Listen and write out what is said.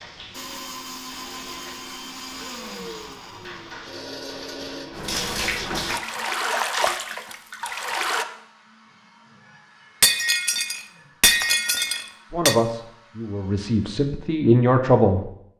One of us, you will receive sympathy in your trouble.